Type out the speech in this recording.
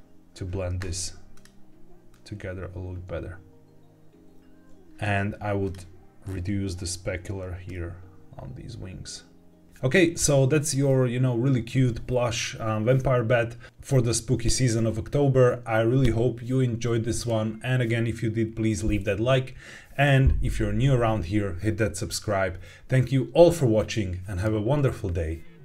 to blend this together a little better. And I would reduce the specular here on these wings. Okay, so that's your, really cute plush vampire bat for the spooky season of October. I really hope you enjoyed this one. And again, if you did, please leave that like. And if you're new around here, hit that subscribe. Thank you all for watching and have a wonderful day.